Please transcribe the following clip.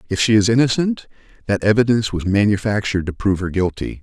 If she is innocent, that evidence was manufactured to prove her guilty.